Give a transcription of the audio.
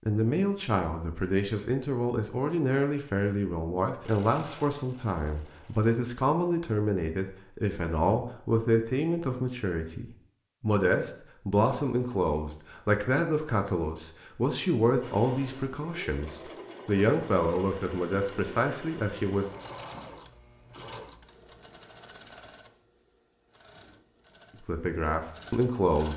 In the male child, the predaceous interval is ordinarily fairly well marked and lasts for some time, but it is commonly terminated, if at all, with the attainment of maturity. Modeste, bosom enclosed, like that of Catullus, was she worth all these precautions? The young fellow looked at Modeste precisely as he would lithograph enclosed.